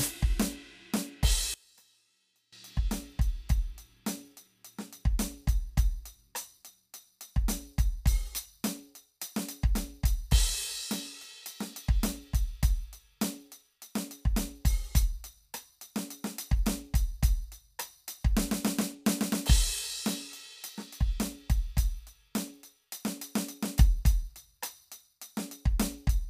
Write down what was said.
(no speech)